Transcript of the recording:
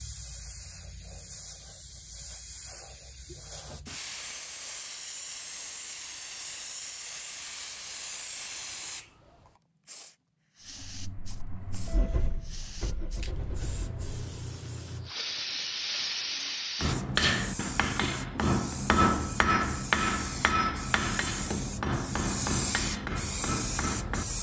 (no speech)